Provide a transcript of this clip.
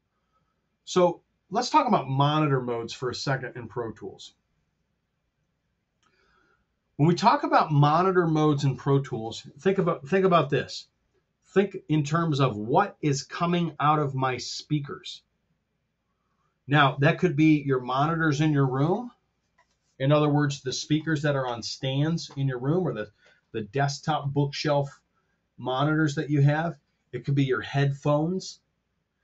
So let's talk about monitor modes for a second in Pro Tools. When we talk about monitor modes in Pro Tools, think about this. Think in terms of what is coming out of my speakers. Now, that could be your monitors in your room. In other words, the speakers that are on stands in your room, or the desktop bookshelf monitors that you have. It could be your headphones.